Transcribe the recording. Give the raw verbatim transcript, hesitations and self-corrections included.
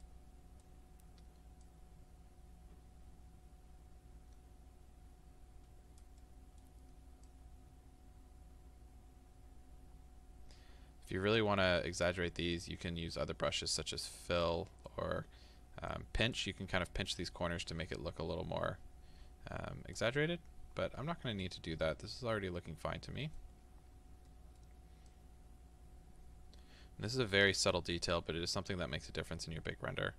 If you really want to exaggerate these, you can use other brushes such as fill or um, pinch. You can kind of pinch these corners to make it look a little more um, exaggerated, but I'm not going to need to do that. This is already looking fine to me. And this is a very subtle detail, but it is something that makes a difference in your big render.